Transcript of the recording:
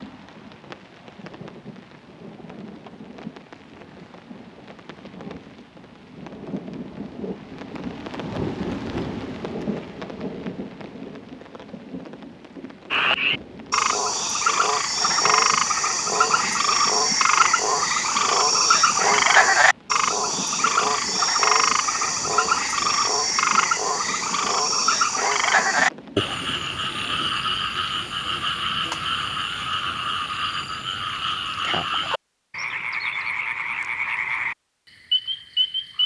(no speech)